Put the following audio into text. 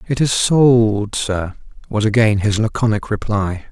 "It is sold, sir," was again his laconic reply.